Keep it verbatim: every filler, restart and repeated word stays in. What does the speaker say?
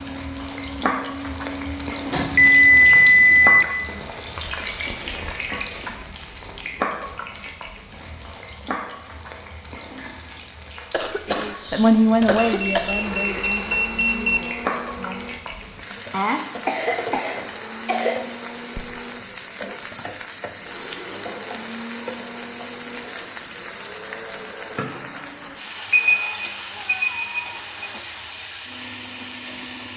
And when he went away, he had been very angry. Ass?